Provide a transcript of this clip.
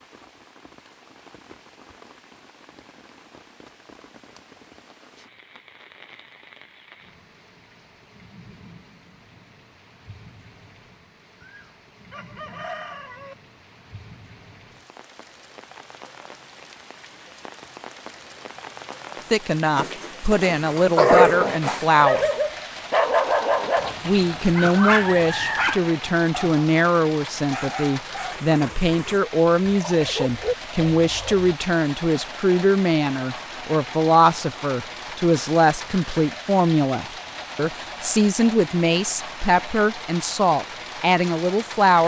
Thick enough, put in a little butter and flour. We can no more wish to return to a narrower sympathy than a painter or a musician can wish to return to his cruder manner, or a philosopher to his less complete formula. Seasoned with mace, pepper, and salt, adding a little flour